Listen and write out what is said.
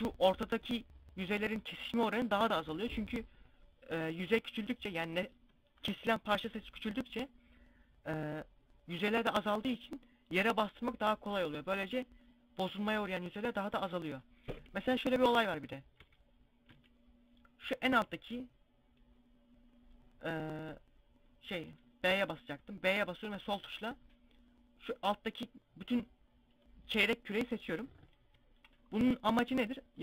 şu ortadaki yüzeylerin kesişme oranı daha da azalıyor. Çünkü yüzey küçüldükçe, yani kesilen parça sayısı küçüldükçe yüzeyler de azaldığı için yere bastırmak daha kolay oluyor. Böylece bozulmaya uğrayan yüzeyler daha da azalıyor. Mesela şöyle bir olay var bir de. Şu en alttaki B'ye basacaktım. B'ye basıyorum ve sol tuşla şu alttaki bütün çeyrek küreyi seçiyorum. Bunun amacı nedir?